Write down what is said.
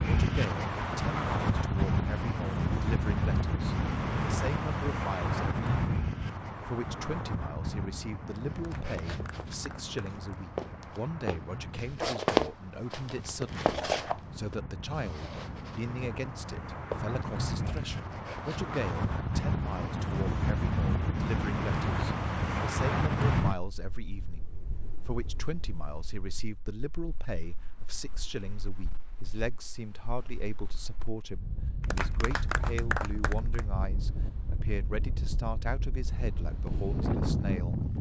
Major Garrick and 10 cars would walk every morning delivering letters, the same number of miles every evening, for which 20 miles he received the liberal pay of 6 shillings a week. One day Roger came to his door and opened it suddenly, so that the child, leaning against it, fell across his threshold. Roger Gale had 10 miles to walk every morning delivering letters, the same number of miles every evening, for which 20 miles he received the liberal pay of 6 shillings a week. His legs seemed hardly able to support him, and his great pale blue wandering eyes appeared ready to start out of his head like the horns of a snail.